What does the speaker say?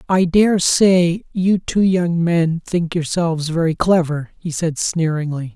"I dare say you two young men think yourselves very clever," he said sneeringly.